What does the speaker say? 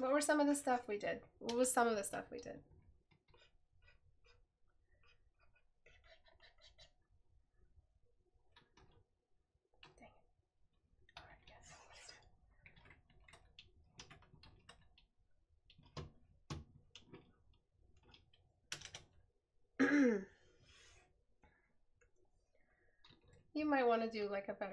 What were some of the stuff we did? What was some of the stuff we did? Dang it. All right, yes. You might want to do like a better